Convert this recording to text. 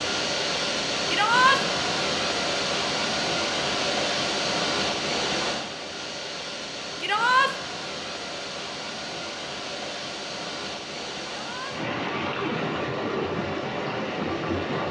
Get off! Get off!